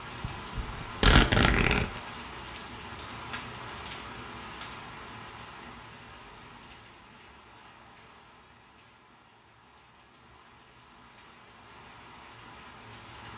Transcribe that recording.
(no speech)